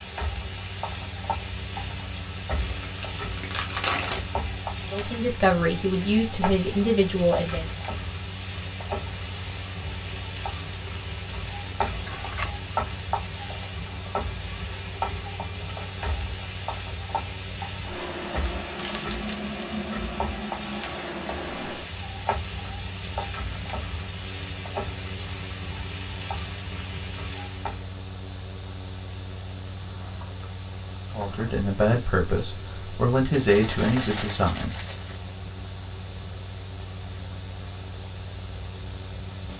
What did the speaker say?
Making discovery he would use to his individual advantage. Altered in a bad purpose, or lent his aid to any good design.